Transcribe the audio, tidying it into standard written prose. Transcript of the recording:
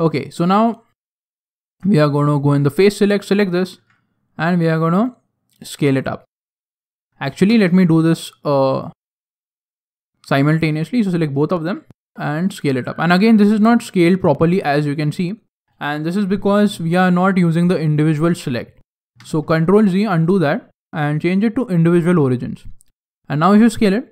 Okay, so now we are going to go in the face select this, and we are going to scale it up. Actually, let me do this simultaneously. So select both of them and scale it up. And again, this is not scaled properly, as you can see. And this is because we are not using the individual select. So Ctrl Z, undo that and change it to individual origins. And now if you scale it,